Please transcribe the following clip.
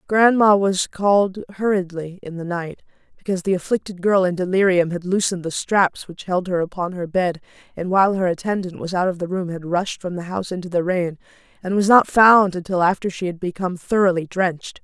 Grandma was called hurriedly in the night, because the afflicted girl in delirium had loosened the straps which held her upon her bed, and while her attendant was out of the room had rushed from the house into the rain, and was not found until after she had become thoroughly drenched.